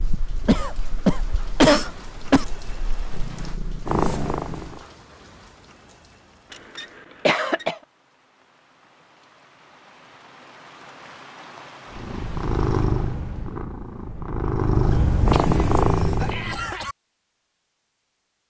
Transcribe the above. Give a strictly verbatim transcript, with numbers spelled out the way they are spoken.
(no speech)